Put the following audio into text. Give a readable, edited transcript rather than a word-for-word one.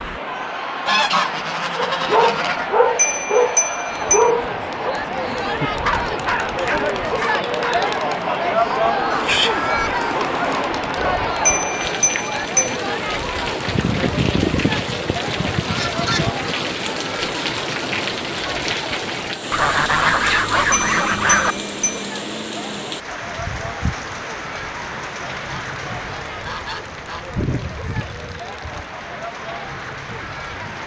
(no speech)